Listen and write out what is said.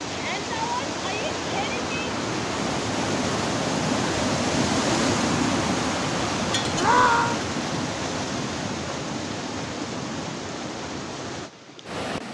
And that one, are you kidding me? Ah!